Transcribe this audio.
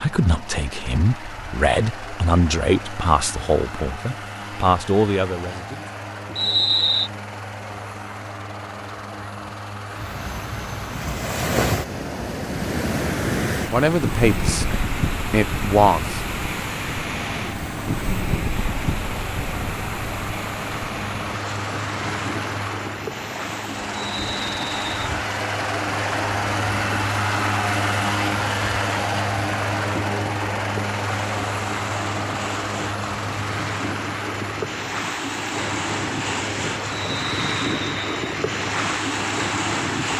I could not take him, red and undraped, past the hall porter, past all the other residents. Whatever the papers, it was.